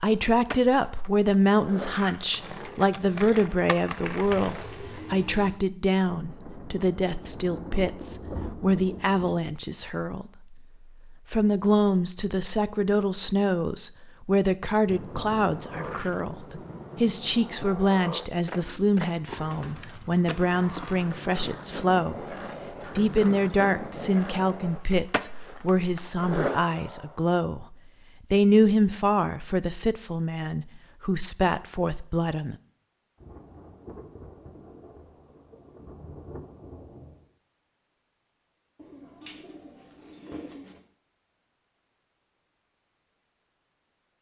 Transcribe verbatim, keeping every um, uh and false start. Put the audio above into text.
I tracked it up where the mountains hunch like the vertebrae of the world. I tracked it down to the death-stilled pits where the avalanche is hurled. From the gloams to the sacerdotal snows where the carded clouds are curled. His cheeks were blanched as the flume-head foam when the brown spring freshets flow. Deep in their dark sincalcin pits were his somber eyes aglow. They knew him far for the fitful man who spat forth blood on the